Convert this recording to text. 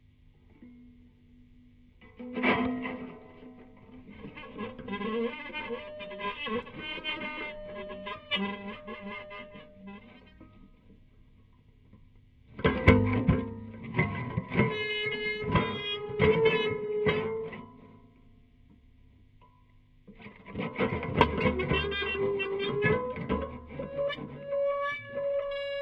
(no speech)